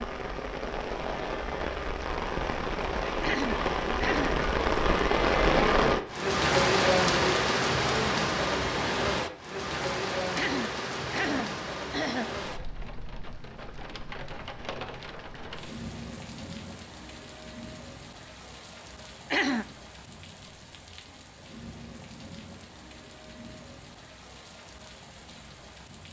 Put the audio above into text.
(no speech)